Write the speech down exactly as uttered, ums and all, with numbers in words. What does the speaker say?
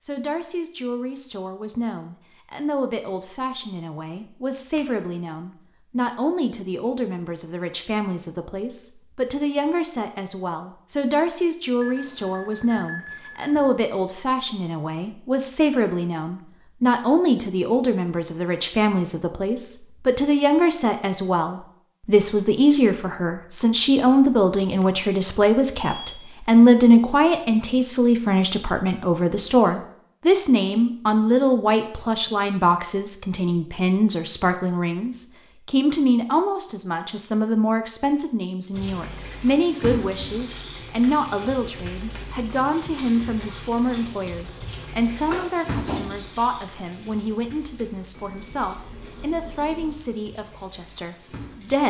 So Darcy's jewelry store was known, and though a bit old-fashioned in a way, was favorably known, not only to the older members of the rich families of the place, but to the younger set as well. So Darcy's jewelry store was known, and though a bit old-fashioned in a way, was favorably known, not only to the older members of the rich families of the place, but to the younger set as well. This was the easier for her, since she owned the building in which her display was kept, and lived in a quiet and tastefully furnished apartment over the store. This name, on little white plush-lined boxes containing pins or sparkling rings, came to mean almost as much as some of the more expensive names in New York. Many good wishes, and not a little trade, had gone to him from his former employers, and some of their customers bought of him when he went into business for himself in the thriving city of Colchester. Dead